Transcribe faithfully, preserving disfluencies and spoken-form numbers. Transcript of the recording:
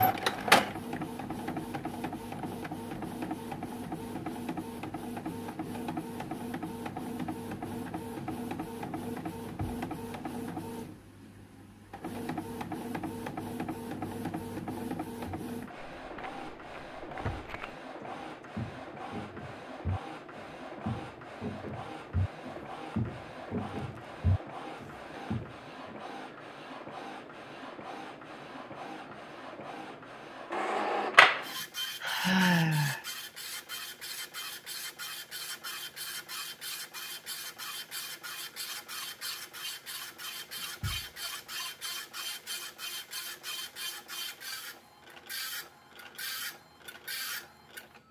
(no speech)